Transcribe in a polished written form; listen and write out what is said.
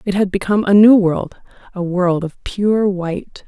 It had become a new world, a world of pure white.